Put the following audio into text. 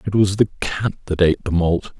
It was the cat that ate the malt.